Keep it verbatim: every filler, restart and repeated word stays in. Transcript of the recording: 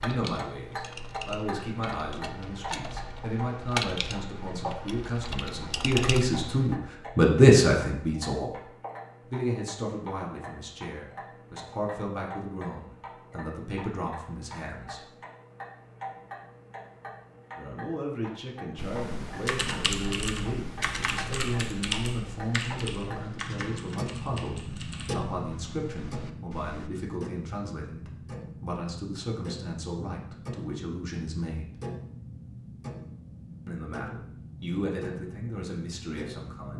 You know my way. I always keep my eyes open in the streets, and in my time I've chanced upon some queer customers and queer cases too. But this, I think, beats all. Billy had started wildly from his chair, as Clark fell back with a groan, and let the paper drop from his hands. I know every chick and child in the place and every little me. Instead we had the name and form to the rubber antiquaries were not puzzled, not by the inscription, or by the difficulty in translating, but as to the circumstance or rite to which allusion is made. In the matter, you evidently think there is a mystery of some kind.